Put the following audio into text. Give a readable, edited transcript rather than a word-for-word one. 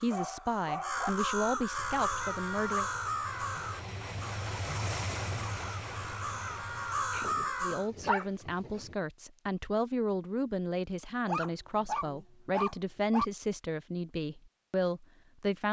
He's a spy, and we shall all be scalped for the murdering. The old servant's ample skirts, and 12-year-old Reuben laid his hand on his crossbow, ready to defend his sister if need be. They've found